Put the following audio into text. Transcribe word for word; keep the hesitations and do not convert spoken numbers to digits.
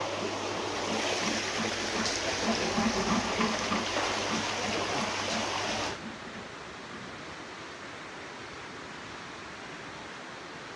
(no speech)